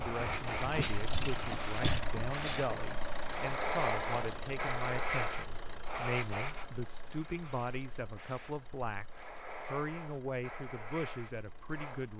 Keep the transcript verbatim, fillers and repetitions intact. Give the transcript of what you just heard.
direction as I did, which was right down the gully, and saw what had taken my attention, namely, the stooping bodies of a couple of blacks hurrying away through the bushes at a pretty good rate.